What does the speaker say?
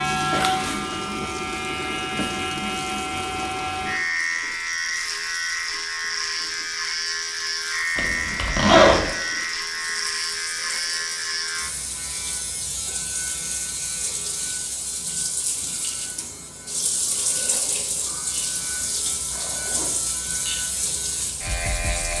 (no speech)